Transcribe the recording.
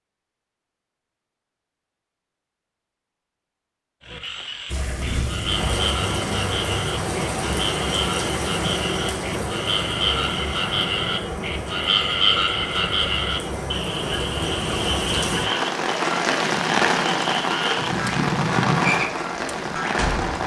(no speech)